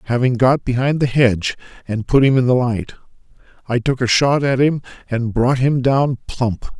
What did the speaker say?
having got behind the hedge and put him in the light. I took a shot at him and brought him down plump.